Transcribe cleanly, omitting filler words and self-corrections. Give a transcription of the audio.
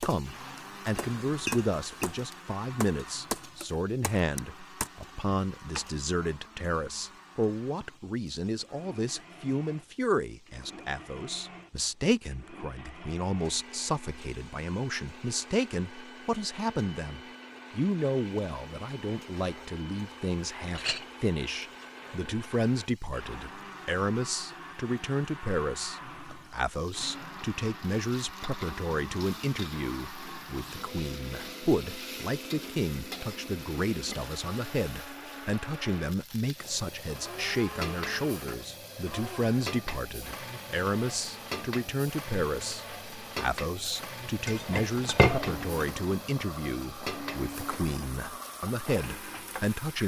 Come and converse with us for just 5 minutes, sword in hand, upon this deserted terrace. For what reason is all this fume and fury? Asked Athos. Mistaken? Cried the queen, almost suffocated by emotion. Mistaken? What has happened then? You know well that I don't like to leave things half-finished. The two friends departed, Aramis to return to Paris, Athos to take measures preparatory to an interview with the queen. Would, like the king, touch the greatest of us on the head, and touching them make such heads shake on their shoulders. The two friends departed, Aramis to return to Paris, Athos to take measures preparatory to an interview with the queen on the head, and touching